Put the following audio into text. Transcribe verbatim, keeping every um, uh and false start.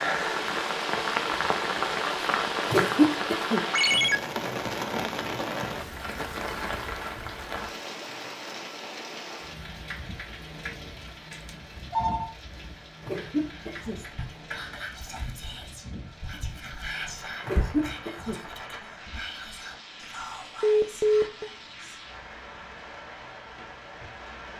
(no speech)